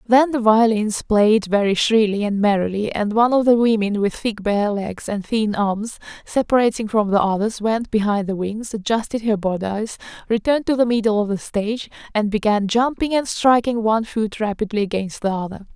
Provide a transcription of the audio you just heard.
Then the violins played very shrilly and merrily, and one of the women with thick bare legs and thin arms, separating from the others, went behind the wings, adjusted her bodice, returned to the middle of the stage, and began jumping and striking one foot rapidly against the other.